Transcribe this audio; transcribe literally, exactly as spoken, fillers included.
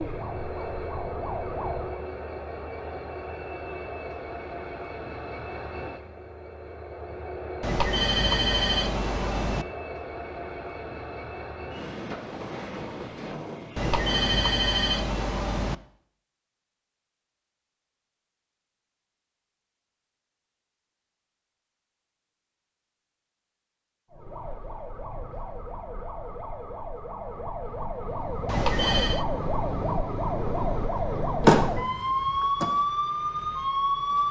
(no speech)